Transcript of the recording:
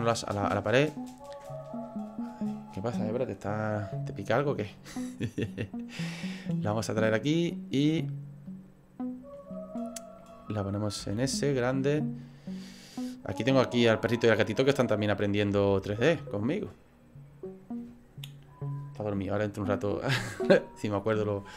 a la pared. ¿Qué pasa, Ebra? ¿Te pica algo o qué? La vamos a traer aquí y la ponemos en ese, grande. Aquí tengo aquí al perrito y al gatito que están también aprendiendo 3D conmigo. Está dormido, ahora dentro de un rato. Si me acuerdo